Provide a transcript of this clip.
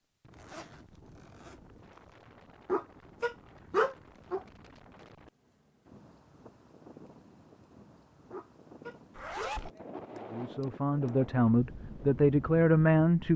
They were so fond of their Talmud that they declared a man to